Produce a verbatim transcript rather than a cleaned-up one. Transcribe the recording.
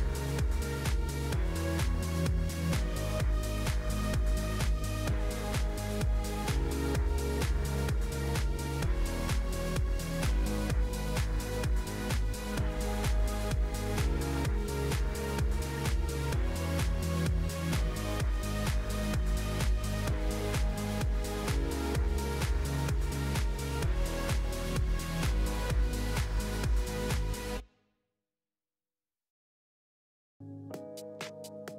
(no speech)